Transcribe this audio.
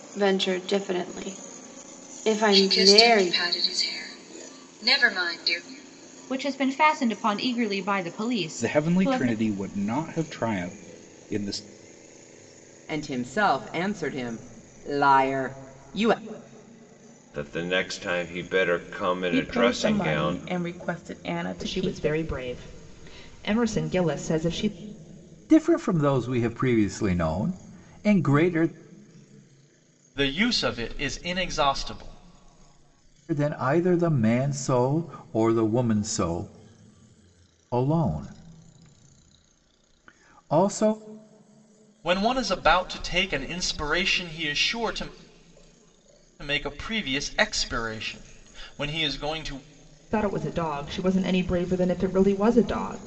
ventured diffidently. If I'm married... She kissed him and patted his hair. Never mind, dear. Which has been fastened upon eagerly by the police. The Heavenly Trinity would not have triumphed in this... And himself answered him, Liar, you... That the next time he better come in a dressing gown. And requested Anna to... She was very brave. Emerson Gillis says if she... Different from those we have previously known, and greater... The use of it is inexhaustible. Than either the man's soul or the woman's soul alone. Also, when one is about to take an inspiration, he is sure to make a previous expiration. When he is going to... Thought it was a dog. She wasn't any braver than if it really was a dog.